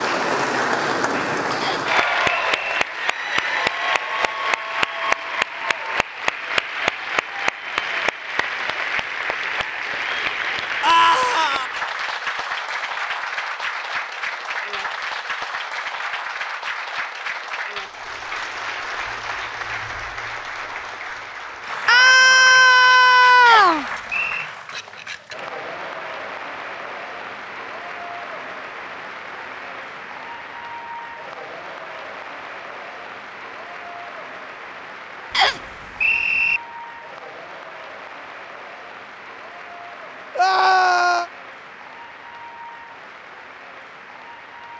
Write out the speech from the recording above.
Ah!